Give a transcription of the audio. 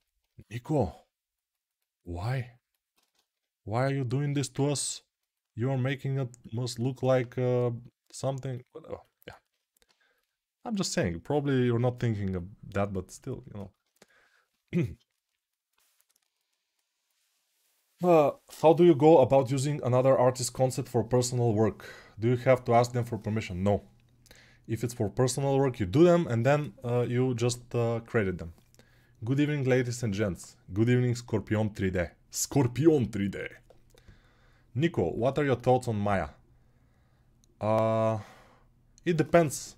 Nico, why? Why are you doing this to us? You're making it must look like something. Oh, yeah. I'm just saying, probably you're not thinking of that, but still, you know. How do you go about using another artist's concept for personal work? Do you have to ask them for permission? No. If it's for personal work, you do them and then you just credit them. Good evening, ladies and gents. Good evening, Scorpion 3D. Scorpion 3D. Nico, what are your thoughts on Maya? It depends